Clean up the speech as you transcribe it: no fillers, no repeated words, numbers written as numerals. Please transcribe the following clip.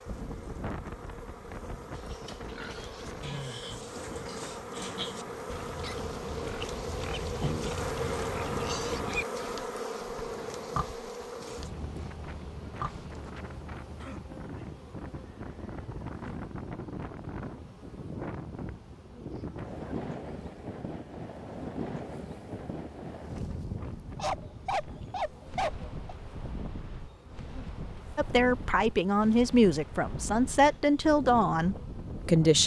Up there piping on his music from sunset until dawn. Condition.